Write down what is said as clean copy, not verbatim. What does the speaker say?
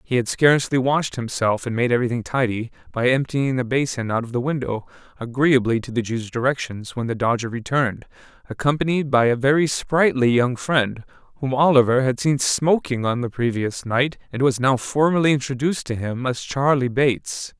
He had scarcely washed himself and made everything tidy by emptying the basin out of the window, agreeably to the Jew's directions, when the Dodger returned, accompanied by a very sprightly young friend, whom Oliver had seen smoking on the previous night, and was now formally introduced to him as Charlie Bates.